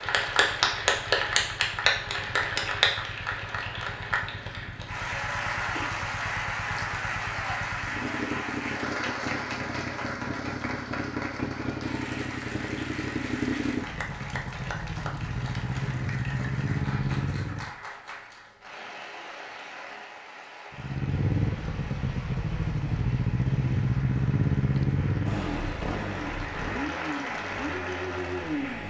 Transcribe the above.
(no speech)